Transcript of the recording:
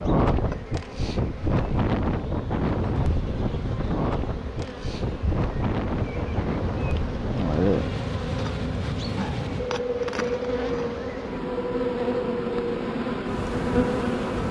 (no speech)